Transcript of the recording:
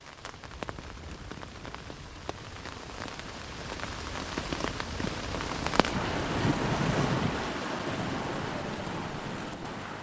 (no speech)